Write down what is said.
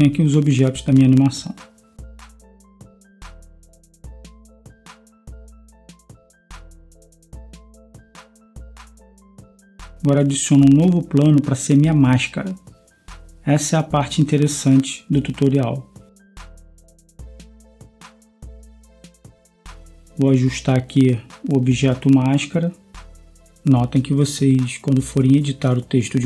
Tem aqui os objetos da minha animação. Agora adiciono um novo plano para ser minha máscara. Essa é a parte interessante do tutorial. Vou ajustar aqui o objeto máscara. Notem que vocês, quando forem editar o texto de